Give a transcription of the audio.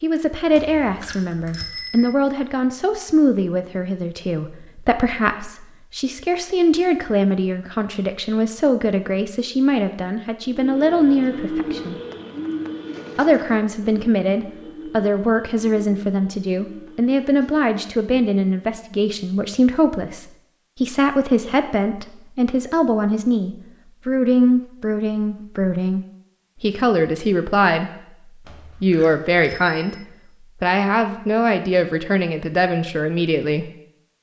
He was a petted heiress, remember, and the world had gone so smoothly with her hitherto, that perhaps she scarcely endured calamity or contradiction with so good a grace as she might have done had she been a little nearer perfection. Other crimes have been committed, other work has arisen for them to do, and they have been obliged to abandon an investigation which seemed hopeless. He sat with his head bent, and his elbow on his knee, brooding. He colored as he replied, "You are very kind, but I have no idea of returning into Devonshire immediately."